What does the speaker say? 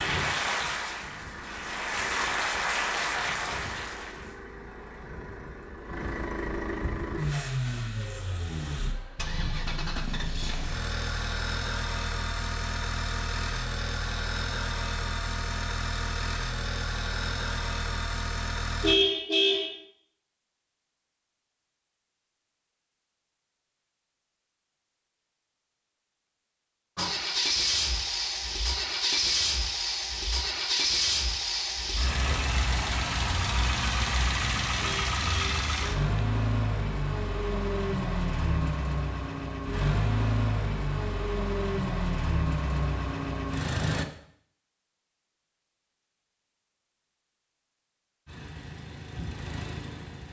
(no speech)